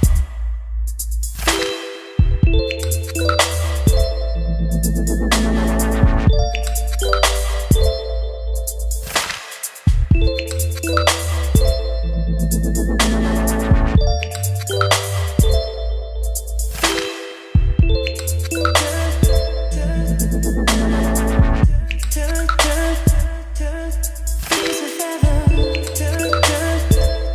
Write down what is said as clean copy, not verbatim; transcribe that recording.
(no speech)